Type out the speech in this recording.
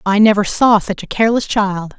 I never saw such a careless child.